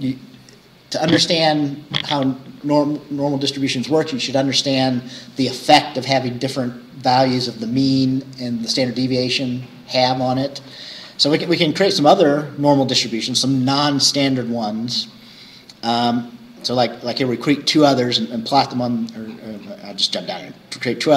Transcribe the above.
to understand how normal distributions work, you should understand the effect of having different values of the mean and the standard deviation have on it. So we can create some other normal distributions, some non-standard ones. So like here we create two others and plot them on, I'll just jump down here, create two